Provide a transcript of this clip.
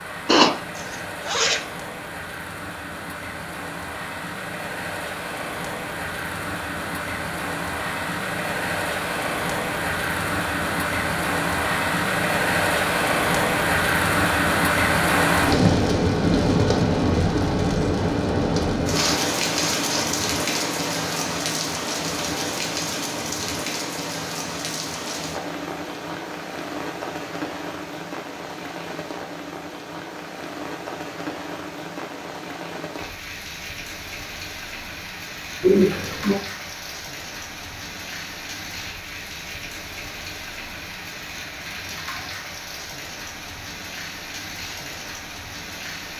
(no speech)